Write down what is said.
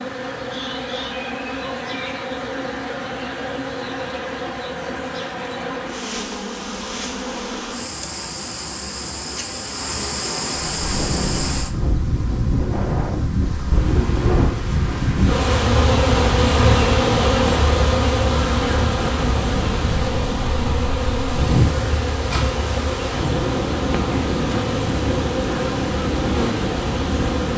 (no speech)